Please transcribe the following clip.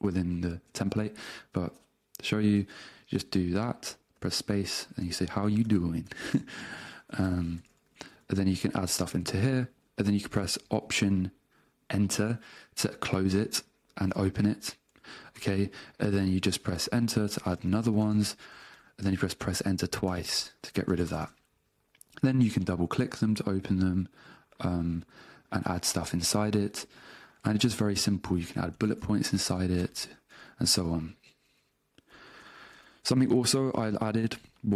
within the template, but to show you, just do that, press space, and you say, how you doing? And then you can add stuff into here, and then you can press Option Enter to close it and open it. Okay, and then you just press Enter to add another ones, and then you press Enter twice to get rid of that. Then you can double click them to open them and add stuff inside it. And it's just very simple. You can add bullet points inside it and so on. Something also I added